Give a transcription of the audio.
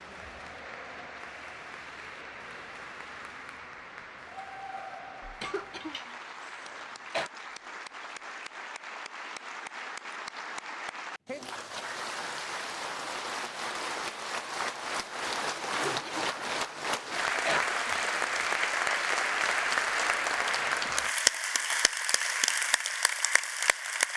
(no speech)